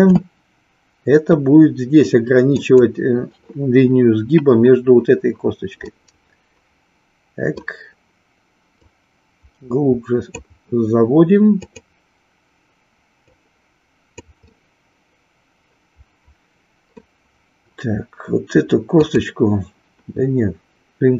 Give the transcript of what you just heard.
Это будет здесь ограничивать линию сгиба между вот этой косточкой. Так. Глубже заводим. Так, вот эту косточку, да нет, в принципе.